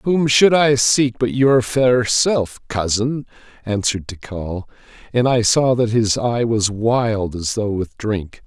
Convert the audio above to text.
"Whom should I seek but your fair self, cousin?" answered Tikal, and I saw that his eye was wild as though with drink.